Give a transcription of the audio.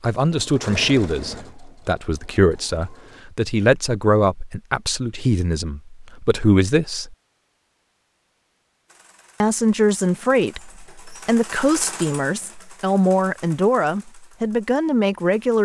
I've understood from Shielders, that was the curate, sir, that he lets her grow up in absolute heathenism. But who is this? Passengers and freight, and the coast steamers, Elmore and Dora, had begun to make regular